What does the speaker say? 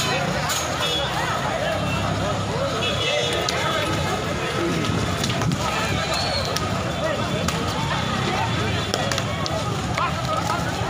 (no speech)